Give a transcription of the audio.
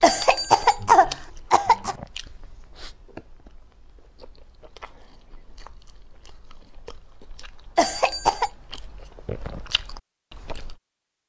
(no speech)